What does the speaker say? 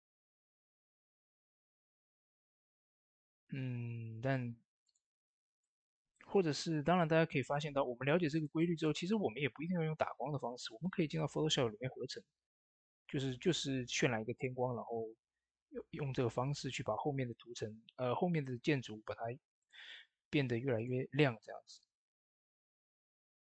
但或者是当然大家可以发现到，我们了解这个规律之后，其实我们也不一定要用打光的方式，我们可以进到 Photoshop 里面合成，就是渲染一个天光，然后用这个方式去把后面的图层后面的建筑把它变得越来越亮这样子。